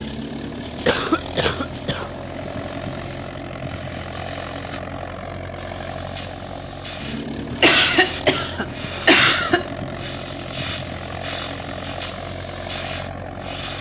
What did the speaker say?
(no speech)